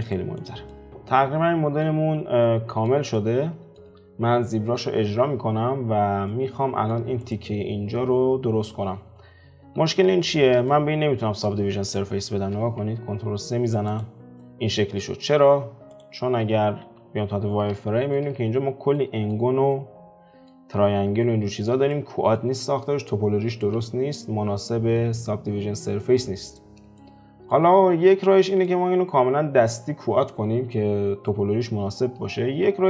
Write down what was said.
خیلی مهمتر. تقریبا این مدلمون کامل شده. من زیبراش رو اجرا میکنم و میخوام الان این تیکه اینجا رو درست کنم. مشکل این چیه؟ من به این نمیتونم ساب دیویژن سرفیس بدم. نگاه کنید، کنترل 3 میزنم این شکلی شد. چرا؟ چون اگر بیام تحت وایر فریم میبینیم که اینجا ما کلی انگون و تراینگل و اینجور چیزا داریم. کواد نیست ساختارش، توپولوژیش درست نیست، مناسب ساب دیویژن سرفیس نیست. حالا یک راهش اینه که ما اینو کاملا دستی کواد کنیم که توپولوژیش مناسب باشه. یک